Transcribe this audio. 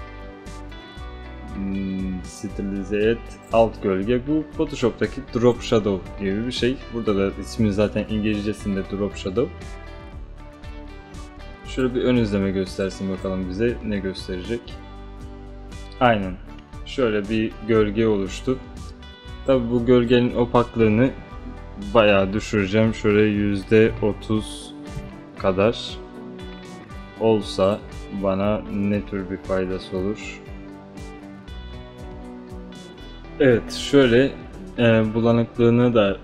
Stilize et, alt gölge. Bu Photoshop'taki drop shadow gibi bir şey. Burada da ismi zaten İngilizcesinde drop shadow. Şöyle bir ön izleme göstersin bakalım bize ne gösterecek. Aynen. Şöyle bir gölge oluştu. Tabi bu gölgenin opaklığını bayağı düşüreceğim. Şöyle %30 kadar olsa bana ne tür bir faydası olur? Evet, şöyle bulanıklığını da